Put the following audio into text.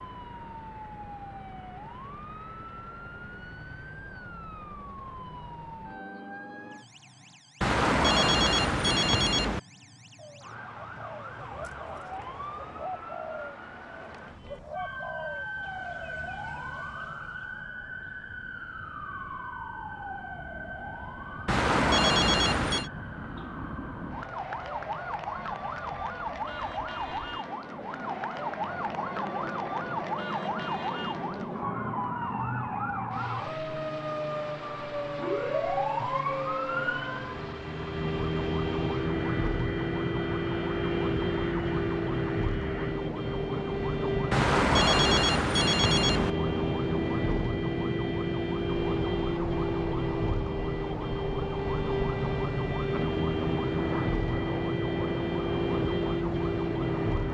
(no speech)